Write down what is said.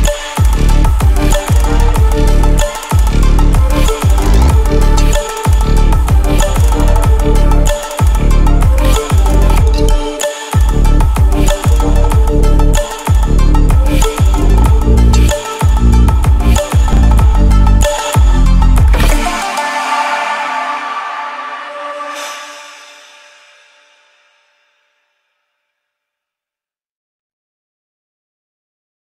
(no speech)